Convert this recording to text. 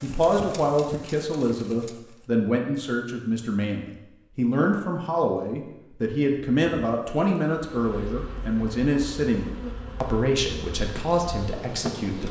He paused a while to kiss Elizabeth, then went in search of Mr. Manley. He learned from Holloway that he had come in about 20 minutes earlier and was in his sitting room. Operation which had caused him to execute the